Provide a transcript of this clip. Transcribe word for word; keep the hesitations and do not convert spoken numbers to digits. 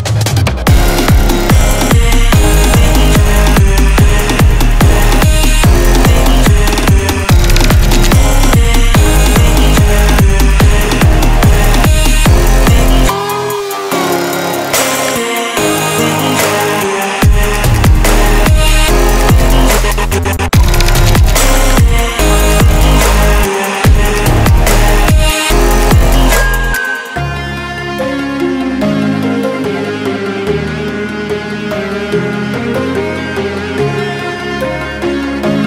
(no speech)